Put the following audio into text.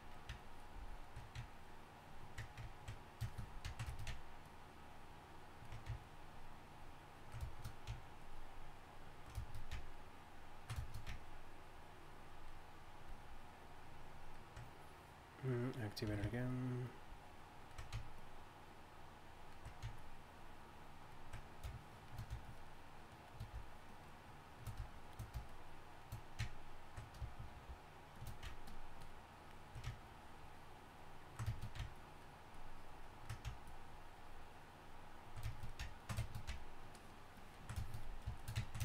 Activate it again.